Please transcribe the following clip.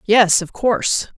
Yes, of course.